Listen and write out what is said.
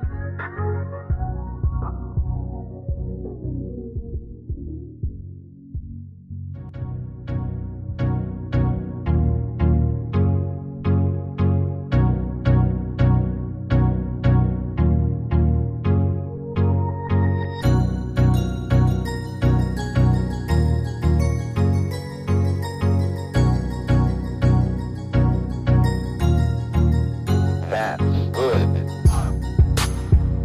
That's good.